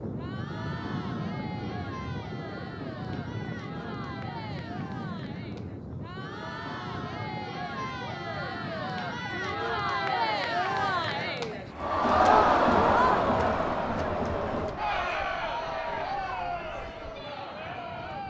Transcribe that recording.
(no speech)